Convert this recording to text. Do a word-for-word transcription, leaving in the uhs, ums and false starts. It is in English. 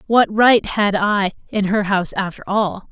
What right had I in her house after all?